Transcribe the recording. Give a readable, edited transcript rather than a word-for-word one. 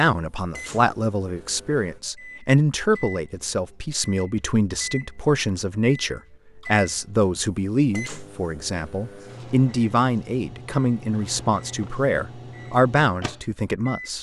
down upon the flat level of experience and interpolate itself piecemeal between distinct portions of nature, as those who believe, for example, in divine aid coming in response to prayer, are bound to think it must.